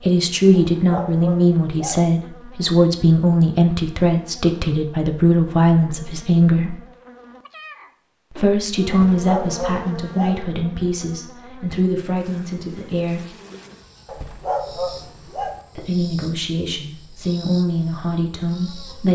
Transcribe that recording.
It is true he did not really mean what he said, his words being only empty threats dictated by the brutal violence of his anger. First he tore Mazeppa's patent of knighthood in pieces and threw the fragments into the air. At any negotiation, saying only in a haughty tone, "Let